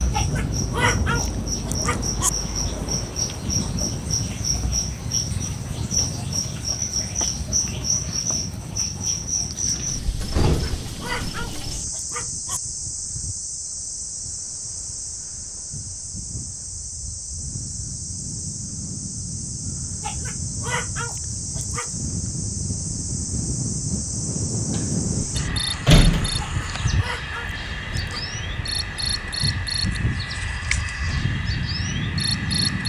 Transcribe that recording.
(no speech)